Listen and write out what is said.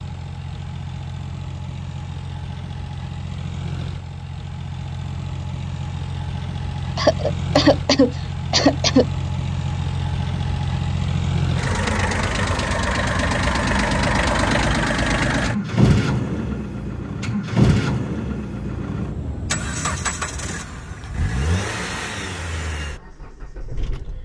(no speech)